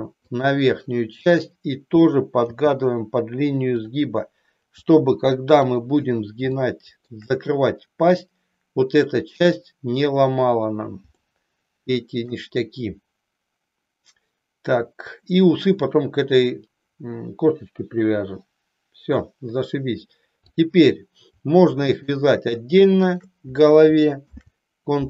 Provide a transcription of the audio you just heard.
на верхнюю часть и тоже подгадываем под линию сгиба, чтобы когда мы будем сгинать, закрывать пасть, вот эта часть не ломала нам эти ништяки. Так, и усы потом к этой косточке привяжем. Все, зашибись. Теперь можно их вязать отдельно к голове.